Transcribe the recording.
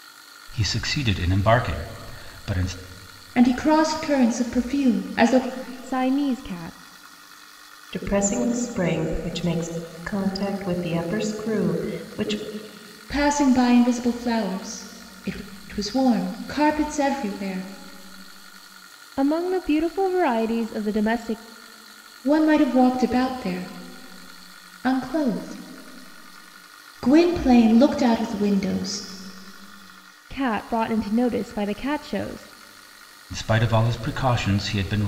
He succeeded in embarking, but and he crossed currents of perfume as a Siamese cat. Depressing the spring, which makes contact with the upper screw, which... Passing by invisible flowers. It was warm, carpets everywhere. Among the beautiful varieties of the domestic... One might have walked about there, unclothed. Gwynplaine looked out of the windows. Cat brought into notice by the cat shows. In spite of all his precautions, he had been